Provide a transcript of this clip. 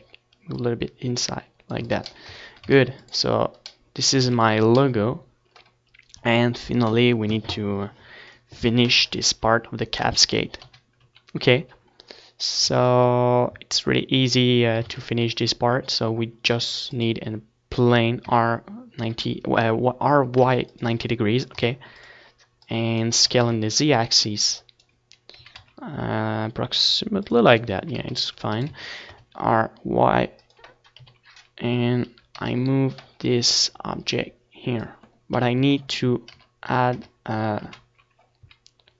a little bit inside like that. Good. So this is my logo, and finally we need to finish this part of the cascade. Okay, so it's really easy to finish this part. So we just need a plane RY 90 degrees. Okay, and scale in the z-axis approximately like that. Yeah, it's fine. RY, and I move this object here, but I need to add